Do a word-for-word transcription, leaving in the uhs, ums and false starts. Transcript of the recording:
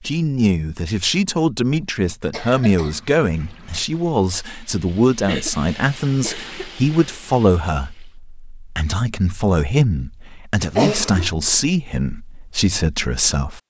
She knew that if she told Demetrius that Hermia was going, as she was, to the wood outside Athens, he would follow her. "And I can follow him, and at least I shall see him," she said to herself.